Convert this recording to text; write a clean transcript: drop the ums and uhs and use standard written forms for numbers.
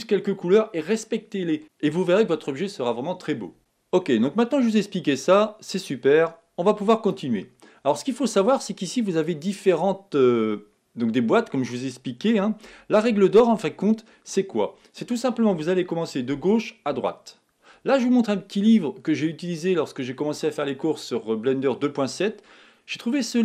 quelques couleurs et respectez-les. Et vous verrez que votre objet sera vraiment très beau. Ok, donc maintenant que je vous ai expliqué ça, c'est super, on va pouvoir continuer. Alors ce qu'il faut savoir, c'est qu'ici vous avez différentes... donc des boîtes, comme je vous ai expliqué. Hein. La règle d'or, en fin de compte, c'est quoi? C'est tout simplement, vous allez commencer de gauche à droite. Là, je vous montre un petit livre que j'ai utilisé lorsque j'ai commencé à faire les courses sur Blender 2.7. J'ai trouvé ce